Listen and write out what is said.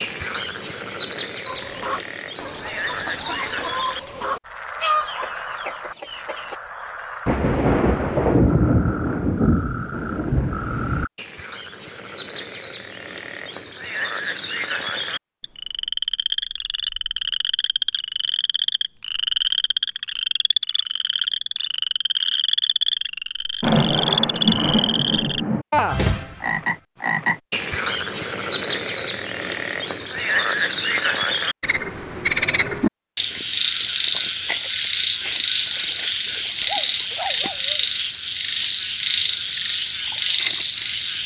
(no speech)